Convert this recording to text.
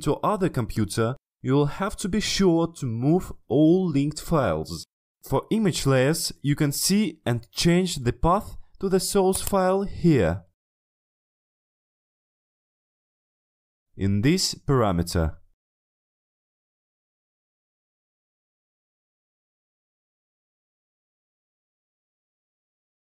to other computer, you will have to be sure to move all linked files. For image layers, you can see and change the path to the source file here. In this parameter.